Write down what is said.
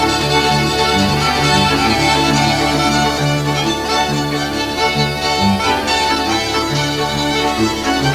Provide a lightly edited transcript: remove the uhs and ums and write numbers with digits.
(no speech)